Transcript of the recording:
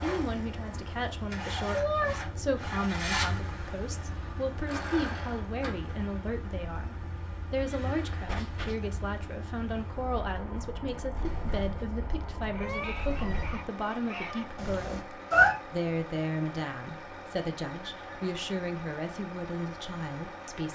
Anyone who tries to catch one of the shore crabs, so common on tropical coasts, will perceive how wary and alert they are. There is a large crab, Pyrgis latra, found on coral islands, which makes a thick bed of the picked fibers of the coconut at the bottom of a deep burrow. There, madame, said the judge, reassuring her as he would a little child.